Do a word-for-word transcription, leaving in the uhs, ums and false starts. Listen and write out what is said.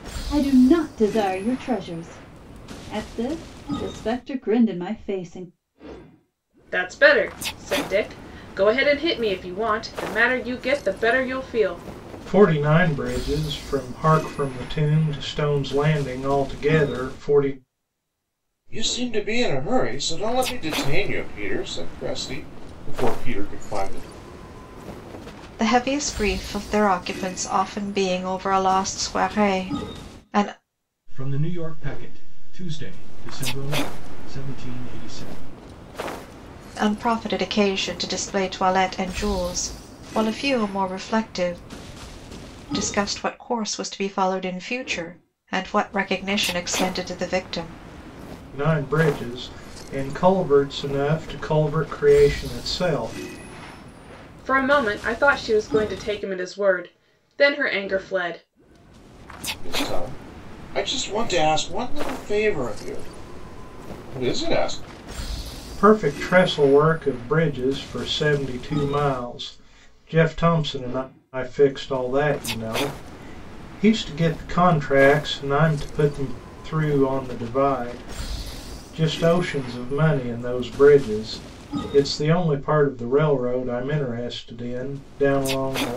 I do not desire your treasures. At this, the specter grinned in my face and... That's better, said Dick. Go ahead and hit me if you want. The madder you get, the better you'll feel. Forty-nine bridges, from Hark from the Tomb to Stone's Landing altogether, forty... You seem to be in a hurry, so don't let me detain you, Peter, said Cresty, before Peter could find it. The heaviest grief of their occupants often being over a lost soirée, and... From the New York Packet, Tuesday, December eleventh, seventeen eighty-seven. Unprofited occasion to display toilette and jewels, while a few, more reflective, discussed what course was to be followed in future, and what recognition extended to the victim. Nine bridges, and culverts enough to culvert creation itself. For a moment, I thought she was going to take him at his word. Then her anger fled. Miss Tom, I just want to ask one little favor of you. What is it, ask? Perfect trestle work of bridges for seventy-two miles. Jeff Thompson and I, I fixed all that, you know. He's to get the contracts, and I'm to put them through on the divide. Just oceans of money in those bridges. It's the only part of the railroad I'm interested in, down along the